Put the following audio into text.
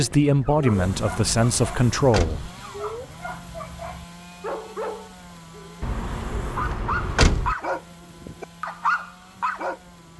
is the embodiment of the sense of control.